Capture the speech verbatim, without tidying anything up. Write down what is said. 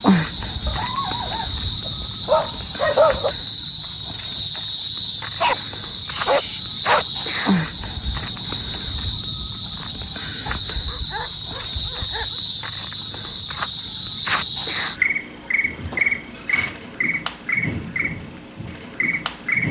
(no speech)